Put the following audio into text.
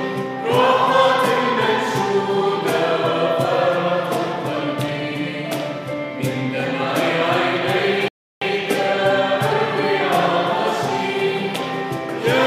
(no speech)